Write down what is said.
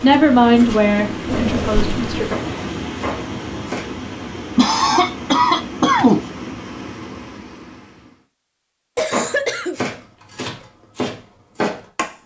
"Never mind where," interposed Mr. Bingley.